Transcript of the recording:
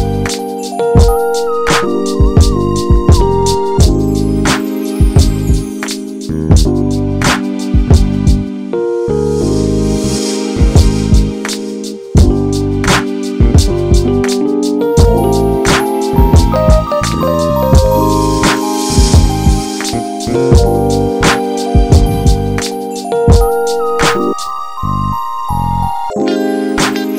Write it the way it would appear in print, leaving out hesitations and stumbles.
(no speech)